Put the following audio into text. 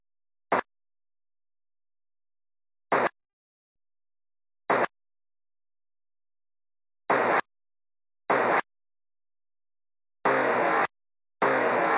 (no speech)